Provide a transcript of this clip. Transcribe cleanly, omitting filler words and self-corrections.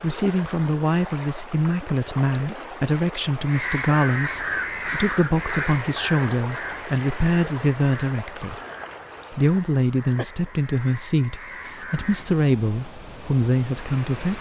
Receiving from the wife of this immaculate man a direction to Mr. Garland's, he took the box upon his shoulder and repaired thither directly. The old lady then stepped into her seat, and Mr. Abel, whom they had come to fetch,